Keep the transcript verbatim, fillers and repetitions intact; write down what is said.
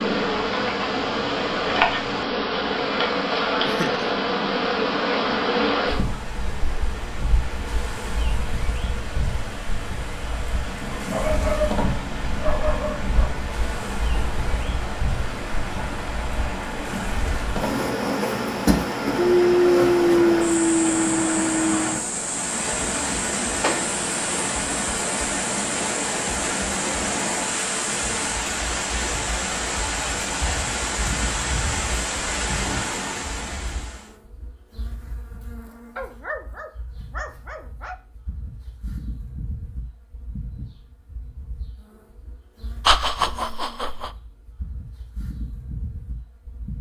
(no speech)